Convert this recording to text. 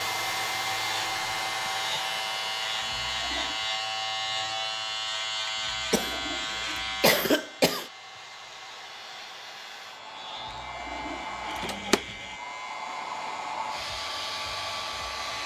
(no speech)